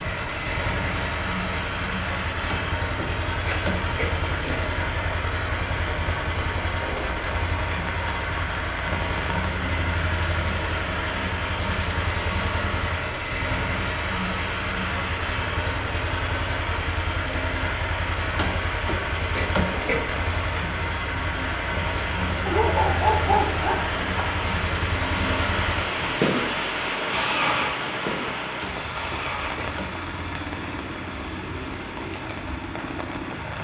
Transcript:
(no speech)